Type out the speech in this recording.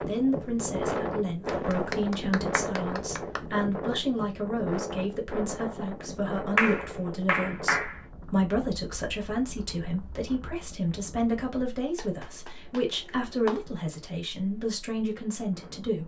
Then the Princess at length broke the enchanted silence, and blushing like a rose gave the Prince her thanks for her unlooked-for deliverance. "My brother took such a fancy to him that he pressed him to spend a couple of days with us, which, after a little hesitation, the stranger consented to do.